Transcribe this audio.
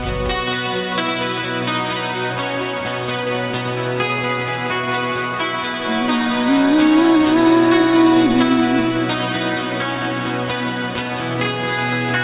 (no speech)